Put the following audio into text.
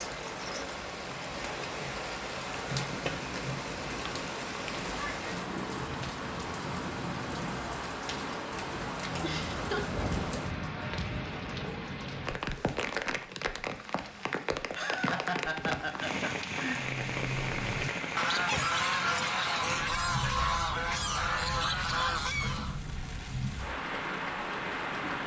(no speech)